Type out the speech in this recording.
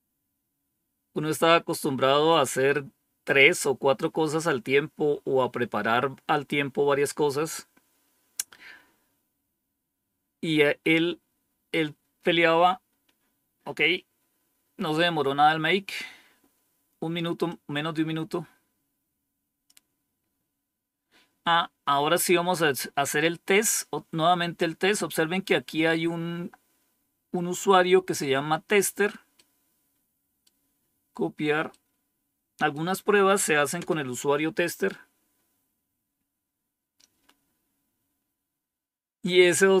Uno está acostumbrado a hacer 3 o 4 cosas al tiempo o a preparar al tiempo varias cosas. Y él peleaba, ok, no se demoró nada el make, 1 minuto, menos de 1 minuto. Ahora sí vamos a hacer el test, nuevamente el test. Observen que aquí hay un usuario que se llama tester. Copiar. Algunas pruebas se hacen con el usuario tester. Y ese